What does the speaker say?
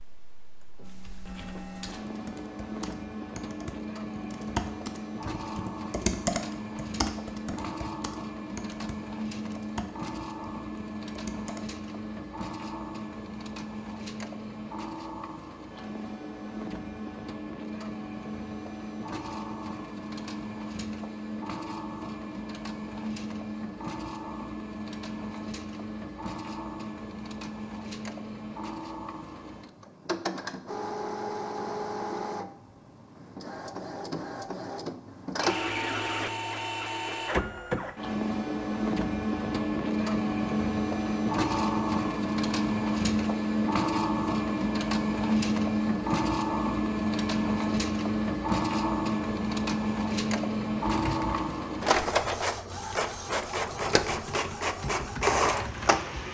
(no speech)